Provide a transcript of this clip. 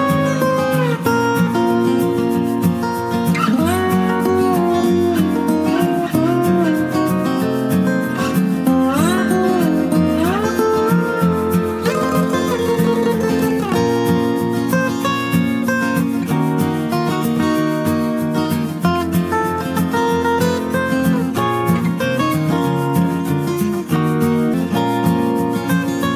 (no speech)